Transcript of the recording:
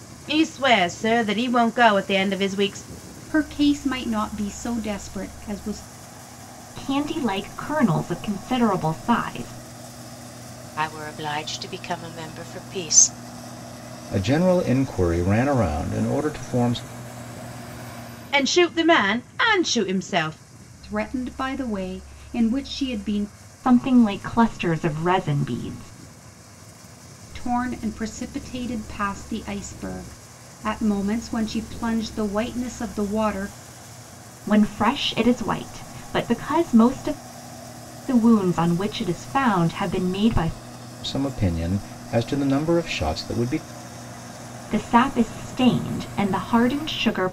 He swears, sir, that he won't go at the end of his week's... Her case might not be so desperate as was... Candy-like kernels of considerable size. I were obliged to become a member for peace. A general inquiry ran around in order to form... And shoot the man, and shoot himself. Threatened by the way in which she had been... Something like clusters of resin beads. Torn and precipitated past the iceberg, at moments when she plunged the whiteness of the water. When fresh it is white, but because most of the wounds on which it is found have been made by... Some opinion as to the number of shots that would be... The sap is stained, and the hardened sugar